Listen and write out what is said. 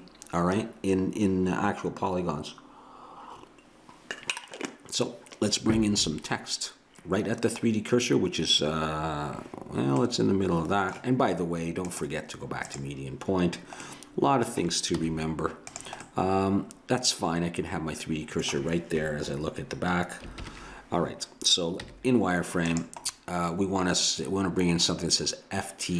all right, in actual polygons. So let's bring in some text right at the 3D cursor, which is, well, it's in the middle of that. And by the way, don't forget to go back to median point. A lot of things to remember. That's fine. I can have my 3D cursor right there as I look at the back. All right, so in wireframe, we want to bring in something that says FT